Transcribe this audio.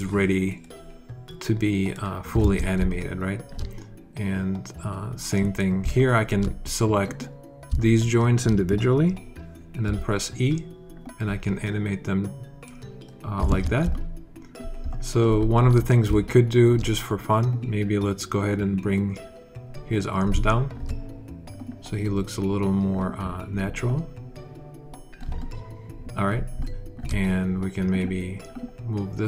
ready to be fully animated, right? And same thing here, I can select these joints individually and then press E, and I can animate them like that. So one of the things we could do just for fun, maybe let's go ahead and bring his arms down so he looks a little more natural. All right, and we can maybe move this